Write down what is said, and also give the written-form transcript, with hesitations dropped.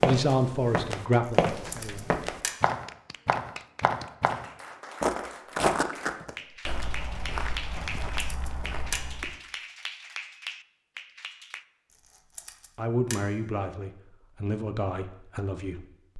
Disarmed Forester, grapple. I would marry you blithely, and live or die, and love you.